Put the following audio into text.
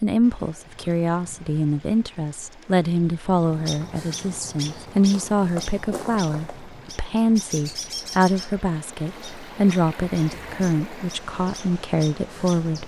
An impulse of curiosity and of interest led him to follow her at a distance, and he saw her pick a flower, a pansy, out of her basket and drop it into the current, which caught and carried it forward.